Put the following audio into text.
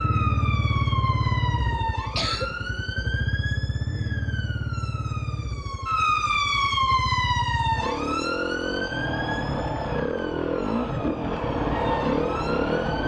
(no speech)